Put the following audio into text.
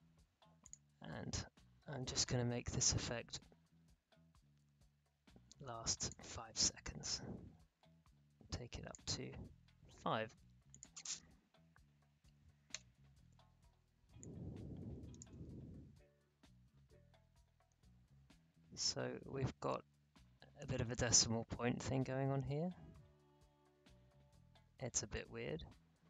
And I'm just going to make this effect last 5 seconds. Take it up to 5. So we've got a bit of a decimal point thing going on here. It's a bit weird.